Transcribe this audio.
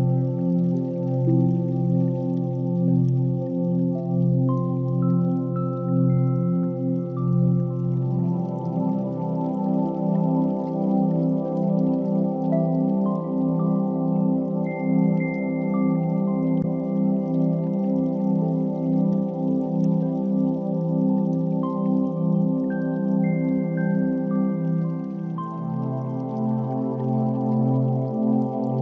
(no speech)